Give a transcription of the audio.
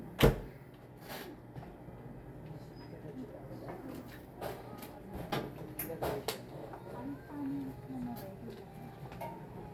(no speech)